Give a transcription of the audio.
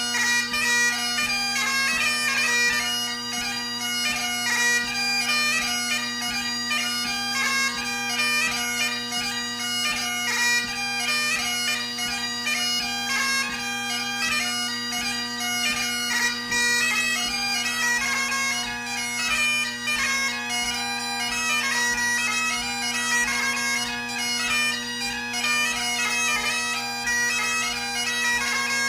(no speech)